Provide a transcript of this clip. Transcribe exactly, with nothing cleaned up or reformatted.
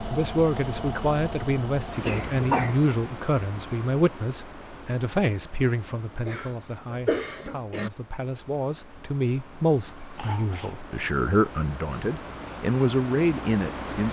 For this work it is required that we investigate any unusual occurrence we may witness, and a face peering from the pinnacle of the high tower of the palace was, to me, most unusual," assured her Undaunted, and was arrayed in it in